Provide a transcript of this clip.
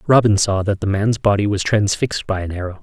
Robin saw that the man's body was transfixed by an arrow.